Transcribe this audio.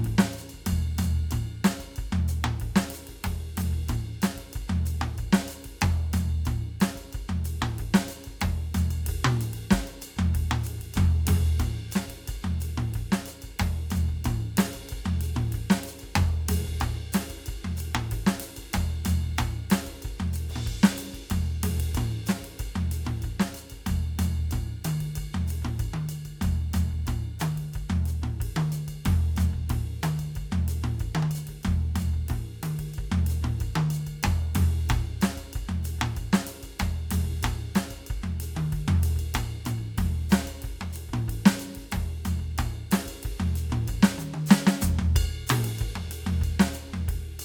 (no speech)